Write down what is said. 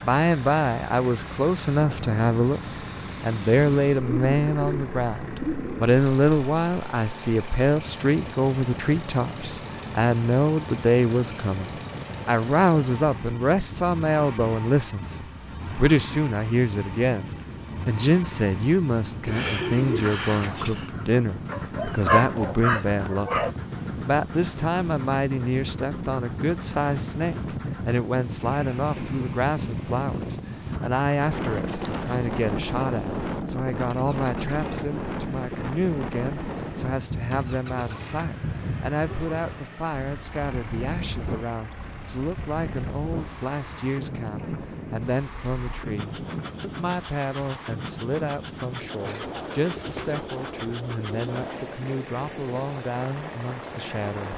By and by I was close enough to have a look, and there laid a man on the ground. But in a little while I see a pale streak over the tree tops, and knowed the day was coming. I rouses up and rests on my elbow and listens. Pretty soon I hears it again, and Jim said, "You mustn't count the things you're going to cook for dinner, because that will bring bad luck." About this time I mighty near stepped on a good-sized snake, and it went sliding off through the grass and flowers, and I after it, trying to get a shot at it. So I got all my traps into my canoe again, so as to have them out of sight, and I put out the fire and scattered the ashes around to look like an old last year's cabin, and then clumb a tree, took my paddle, and slid out from shore, just a step or two, and then let the canoe drop along down amongst the shadows.